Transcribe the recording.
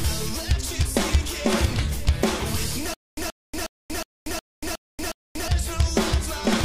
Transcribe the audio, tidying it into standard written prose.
(no speech)